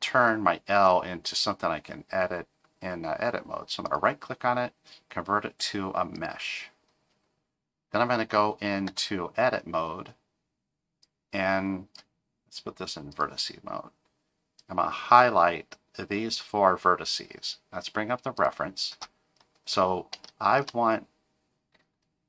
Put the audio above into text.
turn my L into something I can edit in edit mode. So I'm going to right click on it, convert it to a mesh. Then I'm going to go into edit mode, and let's put this in vertice mode. I'm going to highlight these 4 vertices. Let's bring up the reference. So I want